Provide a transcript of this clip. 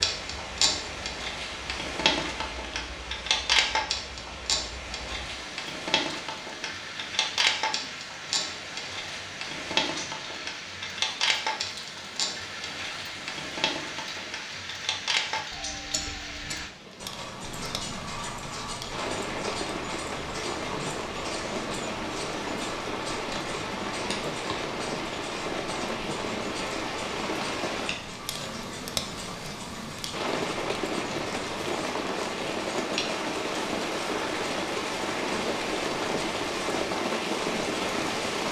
(no speech)